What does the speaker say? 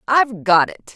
I've got it.